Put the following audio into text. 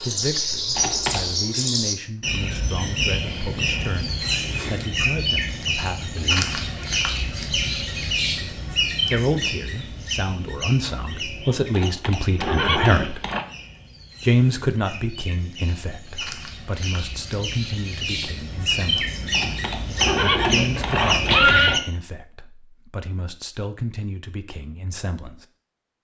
His victory, by relieving the nation from the strong threat of Popish tyranny, had deprived them of half their income. Their old theory, sound or unsound, was at least complete and coherent. James could not be king in effect, but he must still continue to be king in semblance. James could not be king in effect, but he must still continue to be king in semblance.